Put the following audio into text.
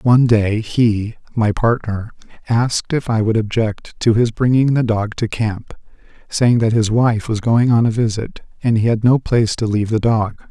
One day he, my partner, asked if I would object to his bringing the dog to camp, saying that his wife was going on a visit and he had no place to leave the dog.